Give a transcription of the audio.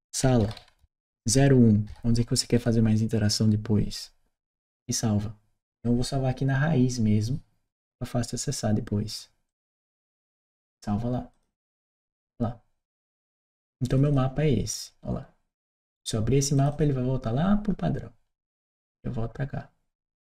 Sala 01. Vamos dizer que você quer fazer mais interação depois. E salva. Então eu vou salvar aqui na raiz mesmo. Fica fácil de acessar depois. Salva lá. Lá. Então meu mapa é esse. Olha lá. Se eu abrir esse mapa, ele vai voltar lá pro padrão. Eu volto para cá.